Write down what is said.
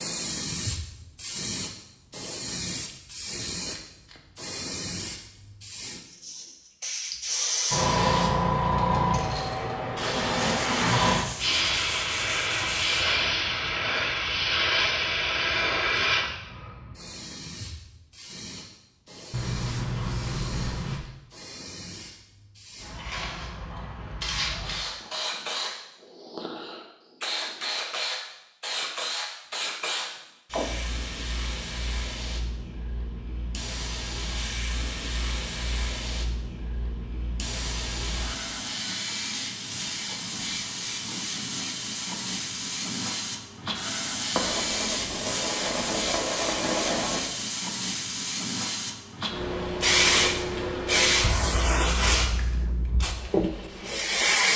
(no speech)